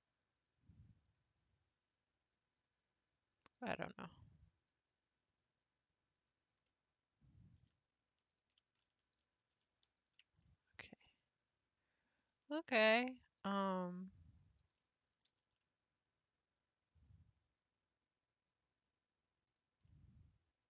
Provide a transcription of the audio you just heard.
I don't know. Okay.